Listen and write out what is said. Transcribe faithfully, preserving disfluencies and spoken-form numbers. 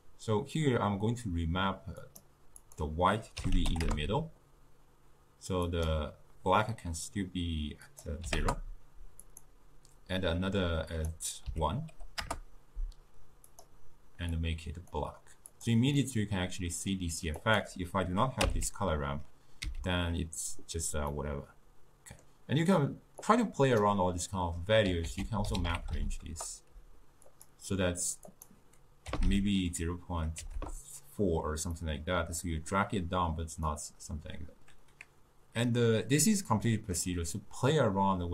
So here I'm going to remap uh, the white to be in the middle, so the black can still be at uh, zero, and another at one, and make it black. So immediately you can actually see this effect. If I do not have this color ramp, then it's just uh, whatever. Okay, and you can try to play around all these kind of values. You can also map range this, so that's maybe zero point four or something like that. So you drag it down, but it's not something like that. And uh, this is completely procedural. So play around with